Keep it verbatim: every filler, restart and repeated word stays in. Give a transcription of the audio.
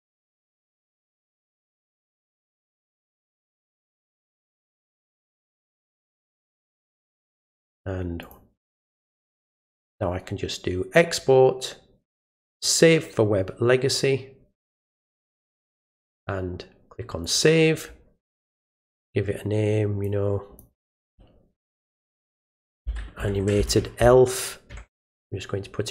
And now I can just do export, save for web legacy, and click on save, give it a name, you know, animated elf. I'm just going to put